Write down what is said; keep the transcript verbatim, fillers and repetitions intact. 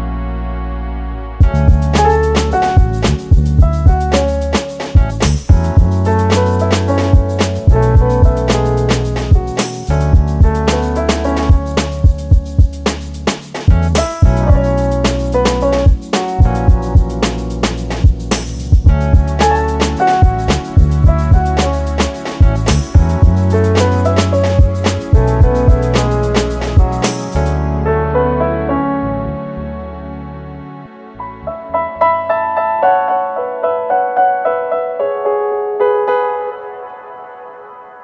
(no speech)